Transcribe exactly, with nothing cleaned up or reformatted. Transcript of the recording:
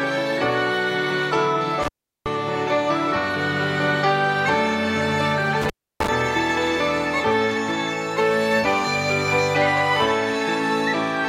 (no speech)